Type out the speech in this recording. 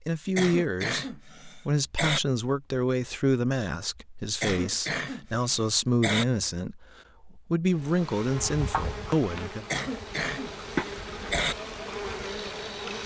In a few years, when his passions worked their way through the mask, his face, now so smooth and innocent, would be wrinkled and sinful. No one could.